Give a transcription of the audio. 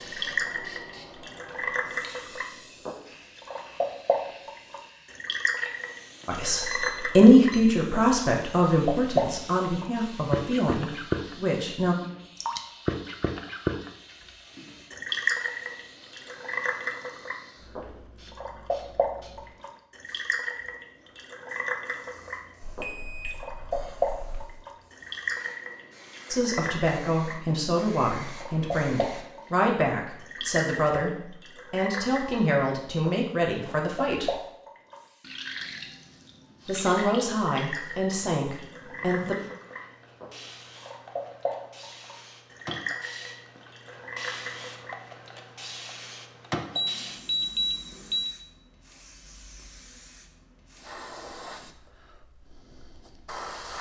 Any future prospect of importance on behalf of a feeling, which, now, of tobacco and soda water and brandy. Ride back, said the brother, and tell King Harold to make ready for the fight. The sun rose high and sank, and the